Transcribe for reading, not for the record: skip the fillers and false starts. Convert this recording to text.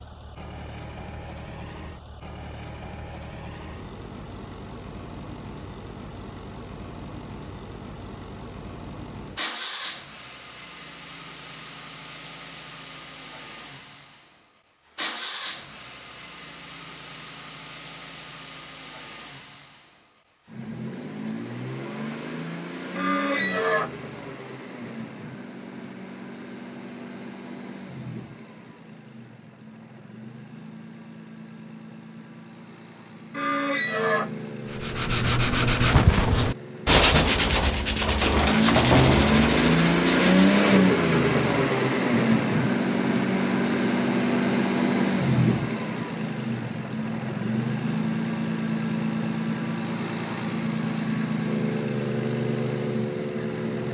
(no speech)